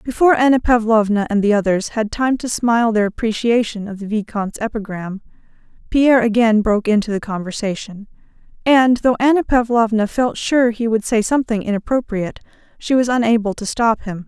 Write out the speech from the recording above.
Before Anna Pavlovna and the others had time to smile their appreciation of the Vicomte's epigram, Pierre again broke into the conversation, and though Anna Pavlovna felt sure he would say something inappropriate, she was unable to stop him.